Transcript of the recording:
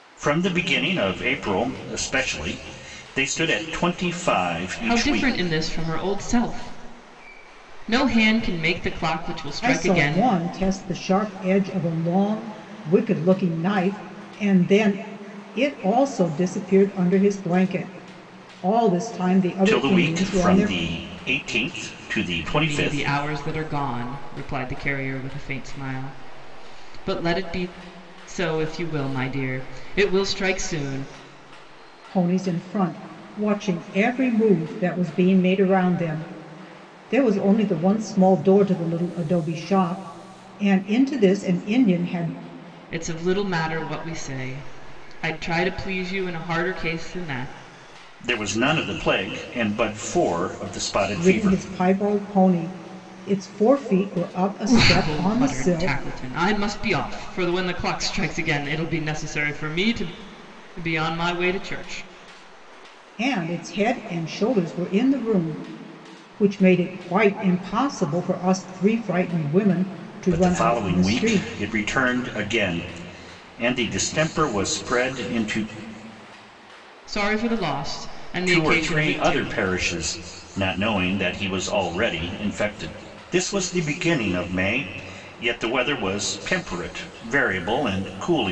From the beginning of April, especially, they stood at 25 each week. How different in this from her old self. No hand can make the clock which will strike again. I saw one test the sharp edge of a long, wicked-looking knife, and then it also disappeared under his blanket. All this time the other till the week from the 18th to the 25th. The hours that are gone, replied the carrier with a faint smile. But let it be so if you will, my dear. It will strike soon. Ponies in front, watching every move that was being made around them. There was only the one small door to the little adobe shop, and into this an Indian had... It's of little matter what we say. I'd try to please you in a harder case than that. There was none of the plague, and but 4 of the spotted fever. His piebald pony. Its 4 feet were up a step on the sill. Tackleton, I must be off, for when the clock strikes again, it'll be necessary for me to be on my way to church. And its head and shoulders were in the room, which made it quite impossible for us 3 frightened women to run out on the street. But the following week, it returned again, and the distemper was spread into... Sorry for the loss, and the 2 or 3 other parishes, not knowing that he was already infected. This was the beginning of May, yet the weather was temperate, variable, and cooling.